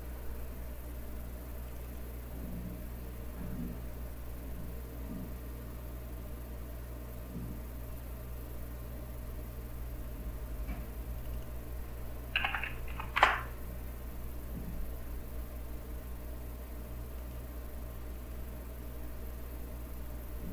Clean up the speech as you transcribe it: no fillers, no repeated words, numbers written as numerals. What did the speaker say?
(no speech)